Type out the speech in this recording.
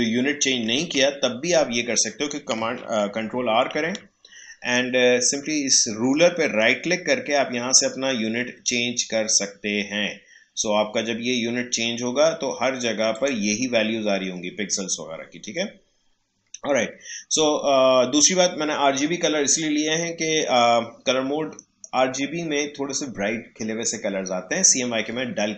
Unit change नहीं किया तब भी आप ये कर सकते हो कि कमांड कंट्रोल आर करें एंड सिंपली इस रूलर पे राइट क्लिक करके आप यहाँ से अपना यूनिट चेंज कर सकते हैं। सो आपका जब ये यूनिट चेंज होगा तो हर जगह पर यही वैल्यूज आ रही होंगी पिक्सल्स वगैरह की, ठीक है। ऑलराइट, सो दूसरी बात, मैंने RGB कलर इसलिए लिए हैं कि कलर मोड RGB में थोड़े से ब्राइट खिले हुए से कलर्स आते हैं, CMYK में डल